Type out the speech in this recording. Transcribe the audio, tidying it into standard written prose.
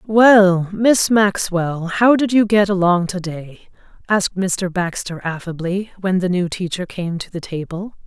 "Well, Miss Maxwell, how did you get along today?" asked Mr. Baxter affably when the new teacher came to the table.